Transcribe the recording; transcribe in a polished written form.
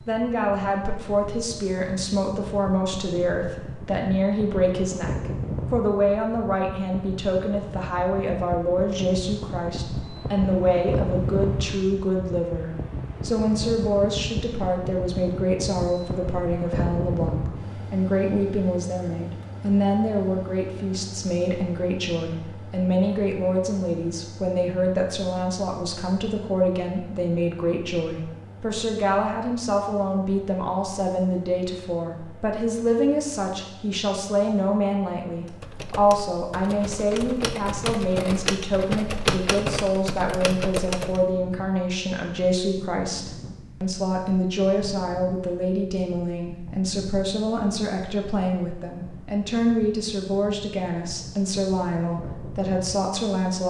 Then Galahad put forth his spear and smote the foremost to the earth, that near he brake his neck. For the way on the right hand betokeneth the highway of our Lord Jesu Christ, and the way of a good, true, good liver. So when Sir Bors should depart, there was made great sorrow for the parting of Helen le Blanc, and great weeping was there made. And then there were great feasts made, and great joy. And many great lords and ladies, when they heard that Sir Launcelot was come to the court again, they made great joy. For Sir Galahad himself alone beat them all 7 the day tofore. But his living is such, he shall slay no man lightly. Also, I may say you the Castle of Maidens betokeneth the good souls that were in prison for the incarnation of Jesu Christ. Launcelot in the Joyous Isle with the Lady Dame Elaine, and Sir Percival and Sir Ector playing with them. And turn we to Sir Bors de Ganis and Sir Lionel, that had sought Sir Launcelot